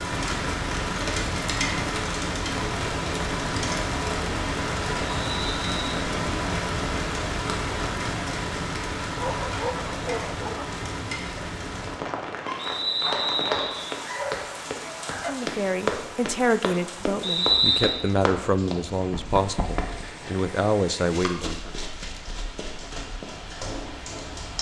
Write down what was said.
Ferry interrogated the boatman. We kept the matter from them as long as possible, and with Alice I waited them.